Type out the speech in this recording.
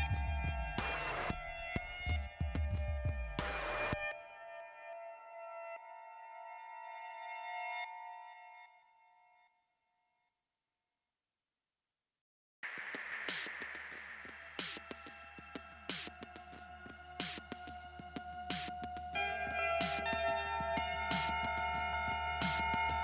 (no speech)